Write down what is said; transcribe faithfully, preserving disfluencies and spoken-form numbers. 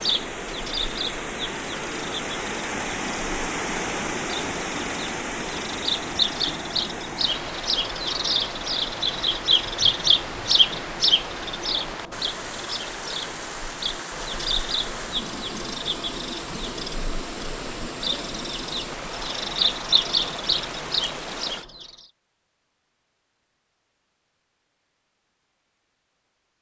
(no speech)